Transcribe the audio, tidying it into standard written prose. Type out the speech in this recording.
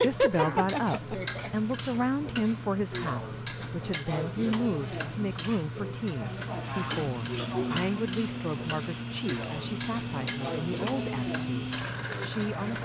Christabel got up and looked around him for his hat, which had been removed to make room for tea. He languidly stroked Margaret's cheek as she sat by him in the old attitude, she on a